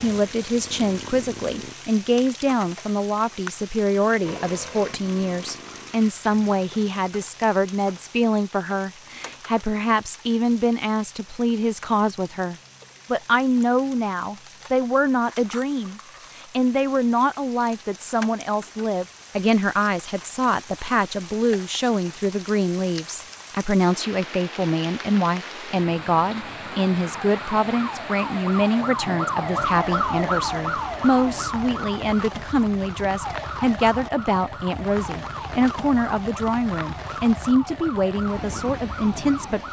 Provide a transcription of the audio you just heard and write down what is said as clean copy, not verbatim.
He lifted his chin quizzically and gazed down from the lofty superiority of his 14 years. In some way he had discovered Ned's feeling for her, had perhaps even been asked to plead his cause with her. But I know now they were not a dream, and they were not a life that someone else lived. Again her eyes had sought the patch of blue showing through the green leaves. I pronounce you a faithful man and wife, and may God, in his good providence, grant you many returns of this happy anniversary. Mo, sweetly and becomingly dressed, had gathered about Aunt Rosie in a corner of the drawing room, and seemed to be waiting with a sort of intense but